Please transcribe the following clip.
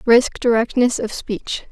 Risk directness of speech.